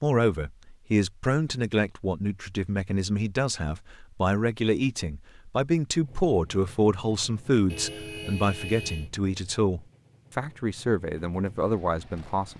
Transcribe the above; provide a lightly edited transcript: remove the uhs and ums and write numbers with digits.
Moreover, he is prone to neglect what nutritive mechanism he does have by irregular eating, by being too poor to afford wholesome foods, and by forgetting to eat at all. Factory survey than would have otherwise been possible.